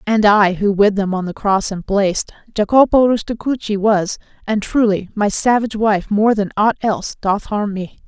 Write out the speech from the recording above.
And I, who with them on the cross emplaced, Jacopo Rusticucci was, and truly my savage wife more than aught else doth harm me.